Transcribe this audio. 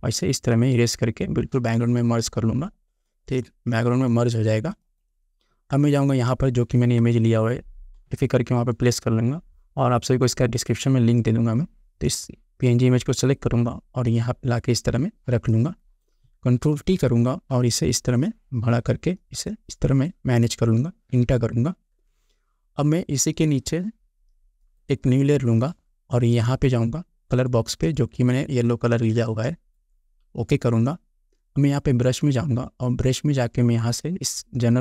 ऐसे इस तरह मैं इरेज करके बिल्कुल बैकग्राउंड में मर्ज कर लूँगा, तो बैकग्राउंड में मर्ज हो जाएगा। अब मैं जाऊँगा यहाँ पर जो कि मैंने इमेज लिया हुआ है, इफ़ी करके वहाँ पर प्लेस कर लूँगा और आप सभी को इसका डिस्क्रिप्शन में लिंक दे दूँगा मैं। तो इस PNG इमेज को सेलेक्ट करूँगा और यहाँ पे लाके इस तरह में रख लूँगा, Ctrl+T करूँगा और इसे इस तरह में बड़ा करके इसे इस तरह में मैनेज कर लूँगा, इंटा करूँगा। अब मैं इसी के नीचे एक न्यू लेयर लूँगा और यहाँ पे जाऊँगा कलर बॉक्स पे जो कि मैंने येलो कलर लिया हुआ है, ओके करूँगा। मैं यहाँ पे ब्रश में जाऊँगा और ब्रश में जाके मैं यहाँ से इस जनरल